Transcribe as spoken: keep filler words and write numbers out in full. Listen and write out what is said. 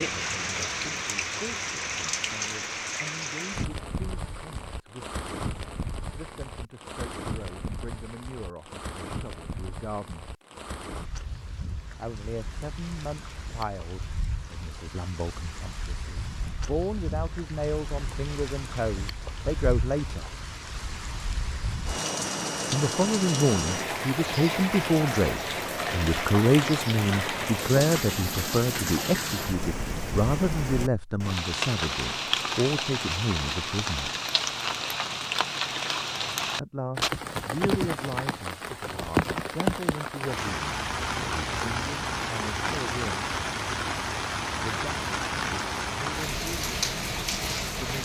This sent him to scrape the road and bring the manure off with a shovel to his garden. Only a seven-month child, said Missus Lambole contemptuously, born without his nails on fingers and toes. They grow later. On the following morning, he was taken before Drake, and with courageous mien declared that he preferred to be executed rather than be left among the savages, or taken home as a prisoner. At last, weary of life and sick of heart, Dante went to refuge. And was so warm. The doctor was